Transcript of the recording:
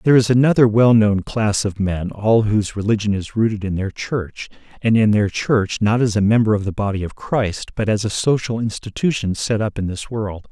There is another well-known class of men, all whose religion is rooted in their church, and in their church not as a member of the body of Christ, but as a social institution set up in this world.